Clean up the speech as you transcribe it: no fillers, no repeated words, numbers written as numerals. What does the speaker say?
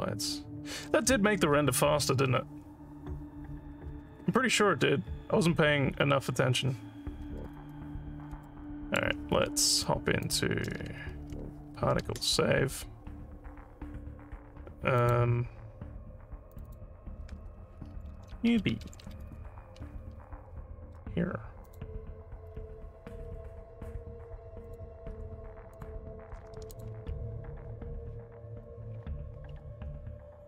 That did make the render faster, didn't it? I'm pretty sure it did. I wasn't paying enough attention. Alright, let's hop into particle save. Newbie. Here.